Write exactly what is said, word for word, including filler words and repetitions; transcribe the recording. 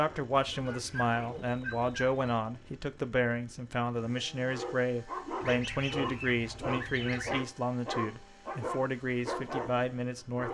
The doctor watched him with a smile, and, while Joe went on, he took the bearings and found that the missionary's grave lay in twenty-two degrees, twenty-three minutes east longitude, and four degrees, fifty-five minutes north